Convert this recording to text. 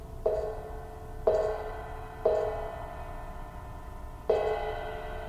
(no speech)